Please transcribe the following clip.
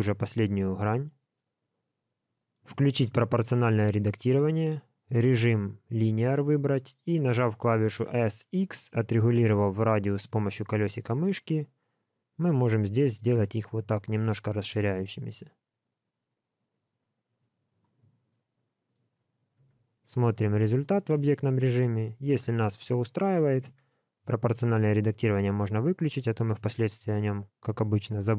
уже последнюю грань. Включить пропорциональное редактирование, режим Linear выбрать и, нажав клавишу SX, отрегулировав радиус с помощью колесика мышки, мы можем здесь сделать их вот так немножко расширяющимися. Смотрим результат в объектном режиме. Если нас все устраивает, пропорциональное редактирование можно выключить, а то мы впоследствии о нем, как обычно, забудем.